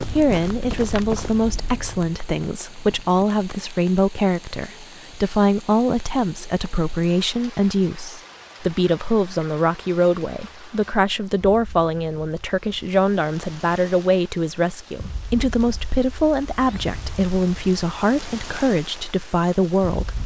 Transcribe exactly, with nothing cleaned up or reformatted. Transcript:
Herein it resembles the most excellent things, which all have this rainbow character, defying all attempts at appropriation and use. The beat of hooves on the rocky roadway, the crash of the door falling in when the Turkish gendarmes had battered a way to his rescue. Into the most pitiful and abject it will infuse a heart and courage to defy the world.